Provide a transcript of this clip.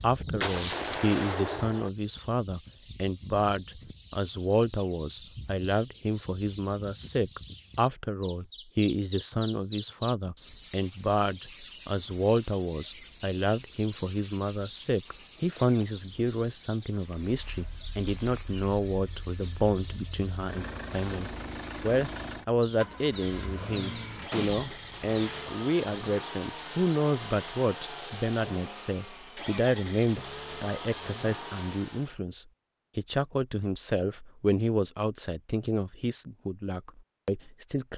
After all, he is the son of his father, and bad as Walter was, I loved him for his mother's sake. After all, he is the son of his father, and bad as Walter was, I loved him for his mother's sake. He found Mrs. Gilroy something of a mystery, and did not know what was the bond between her and Simon. Well, I was at Eden with him, and we are great friends. Who knows but what Bernard might say? Did I remember I exercised undue influence? He chuckled to himself when he was outside, thinking of his good luck. I still